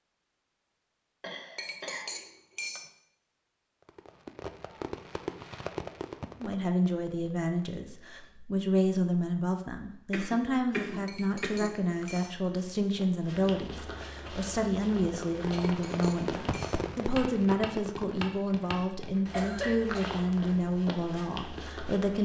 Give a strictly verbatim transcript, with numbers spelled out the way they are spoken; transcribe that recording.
might have enjoyed the advantages which raise other men above them, they sometimes affect not to recognize actual distinctions and abilities, or study enviously the means of knowing them. Supposed metaphysical evil involved infinitude would then be no evil at all, or the